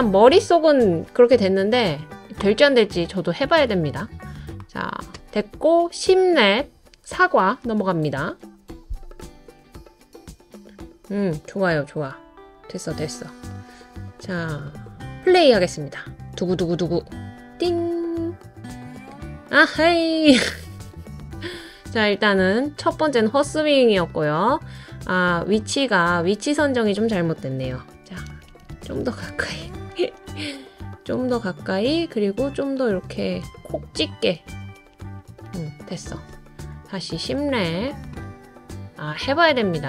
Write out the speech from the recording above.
머릿속은 그렇게 됐는데 될지 안 될지 저도 해봐야 됩니다. 자, 됐고 10렙 사과 넘어갑니다. 좋아요. 좋아. 됐어. 자, 플레이 하겠습니다. 두구두구두구 띵. 아하이. 자, 일단은 첫 번째는 헛스윙이었고요. 아, 위치 선정이 좀 잘못됐네요. 자, 좀 더 가까이. 좀 더 가까이, 그리고 좀 더 이렇게 콕 찍게. 됐어. 다시 10렙. 아, 해봐야 됩니다.